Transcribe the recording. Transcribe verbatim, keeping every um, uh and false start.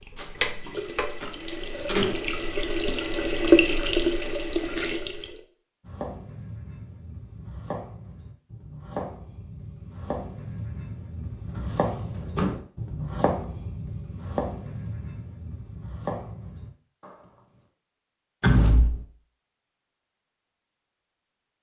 (no speech)